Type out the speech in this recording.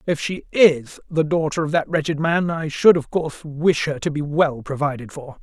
If she is the daughter of that wretched man, I should, of course, wish her to be well provided for.